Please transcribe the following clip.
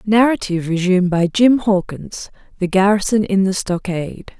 Narrative resumed by Jim Hawkins, The Garrison in the Stockade.